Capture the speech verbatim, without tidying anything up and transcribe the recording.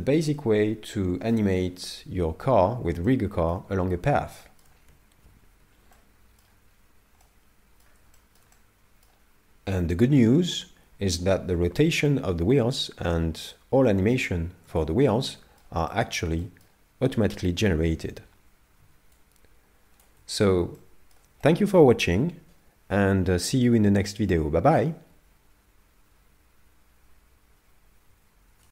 basic way to animate your car with rig a car along a path. And the good news is that the rotation of the wheels and all animation for the wheels are actually automatically generated. So thank you for watching, and uh, see you in the next video. Bye bye.